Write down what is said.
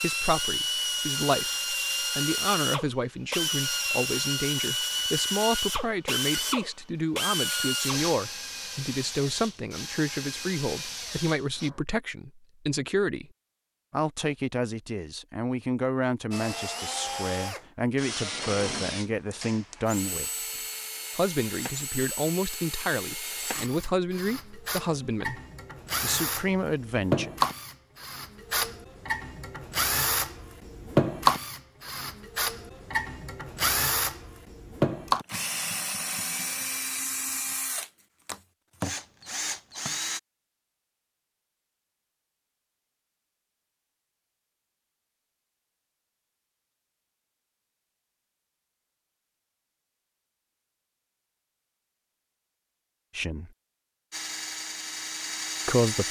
his property, his life, and the honor of his wife and children always in danger, the small proprietor made haste to do homage to his seigneur, and to bestow something on the church of his freehold, that he might receive protection and security. I'll take it as it is, and we can go round to Manchester Square and give it to Bertha and get the thing done with. Husbandry disappeared almost entirely, and with husbandry, the husbandman. The supreme adventure. Cause the